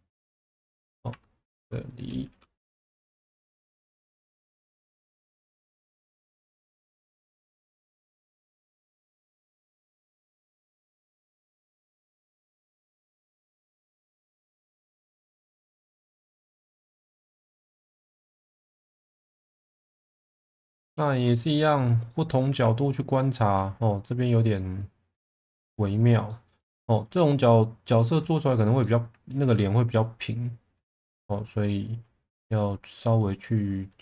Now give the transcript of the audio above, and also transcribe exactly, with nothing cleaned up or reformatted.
好，这里。那也是一样，不同角度去观察哦，这边有点微妙哦。这种角角色做出来可能会比较那个脸会比较平哦，所以要稍微去